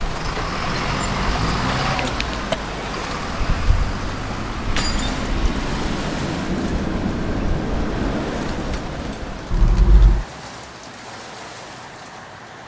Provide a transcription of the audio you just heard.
(no speech)